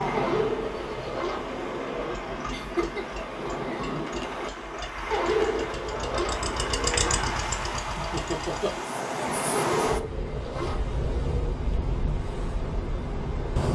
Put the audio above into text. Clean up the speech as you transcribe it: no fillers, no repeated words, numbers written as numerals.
(no speech)